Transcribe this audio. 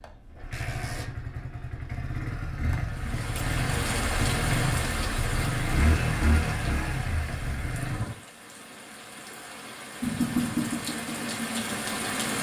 (no speech)